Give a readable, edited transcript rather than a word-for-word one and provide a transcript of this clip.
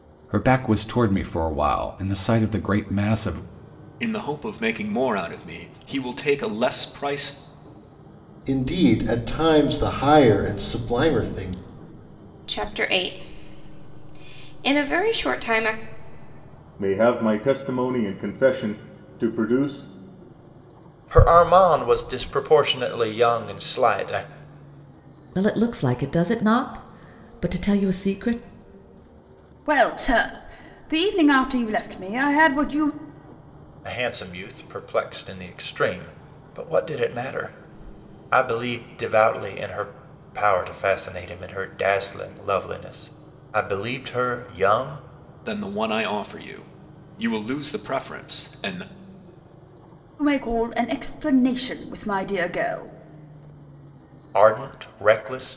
Her back was toward me for a while, and the sight of the great mass of... In the hope of making more out of me, he will take a less price. Indeed, at times the higher and sublimer thing. Chapter 8. In a very short time I may have my testimony and confession to produce. Her Armand was disproportionately young and slight. Well, it looks like it, does it not? But to tell you a secret? Well, sir, the evening after you left me, I had what you... A handsome youth, perplexed in the extreme. But what did it matter? I believed devoutly in her power to fascinate him, in her dazzling loveliness. I believed her young. Then the one I offer you. You will lose the preference, and... You may call an explanation with my dear girl. Ardent, reckless,